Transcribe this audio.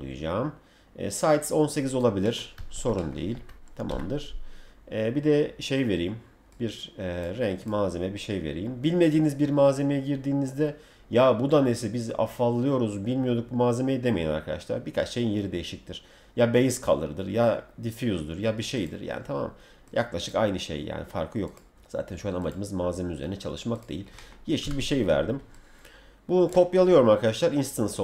duyacağım. Size 18 olabilir. Sorun değil. Tamamdır. Bir de şey vereyim. Bir renk, malzeme bir şey vereyim. Bilmediğiniz bir malzemeye girdiğinizde ya bu da nesi, biz afallıyoruz, bilmiyorduk bu malzemeyi demeyin arkadaşlar. Birkaç şeyin yeri değişiktir. Ya base color'dır, ya diffuse'dur, ya bir şeydir. Yani tamam. Yaklaşık aynı şey yani, farkı yok. Zaten şu an amacımız malzeme üzerine çalışmak değil. Yeşil bir şey verdim. Bunu kopyalıyorum arkadaşlar. Instance